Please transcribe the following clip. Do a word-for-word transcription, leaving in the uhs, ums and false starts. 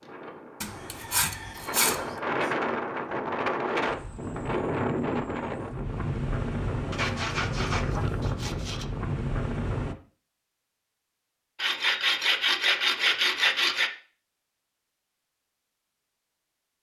(no speech)